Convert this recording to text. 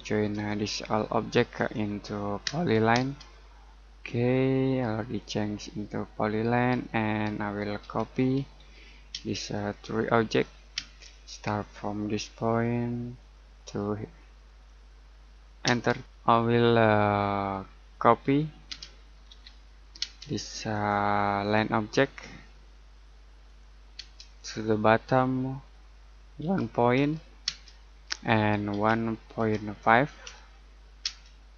join this all object into polyline. Okay, I already changed into polyline, and I will copy this 3 object. Start from this point to here. Enter. I will copy this line object to the bottom 1 point and 1.5.